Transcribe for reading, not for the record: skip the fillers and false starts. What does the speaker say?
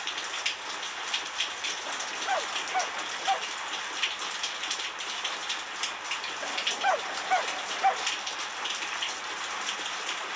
(no speech)